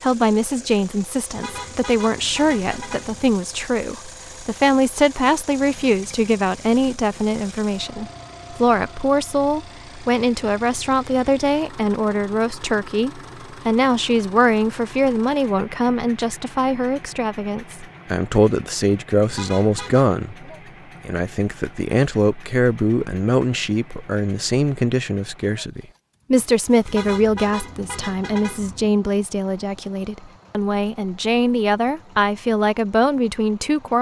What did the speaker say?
held by Mrs. Jane's insistence that they weren't sure yet that the thing was true. The family steadfastly refused to give out any definite information. Flora, poor soul, went into a restaurant the other day and ordered roast turkey, and now she's worrying for fear the money won't come and justify her extravagance. I'm told that the sage grouse is almost gone, and I think that the antelope, caribou, and mountain sheep are in the same condition of scarcity. Mr. Smith gave a real gasp this time, and Mrs. Jane Blaisdell ejaculated, "One way and Jane the other. I feel like a bone between two quarrels."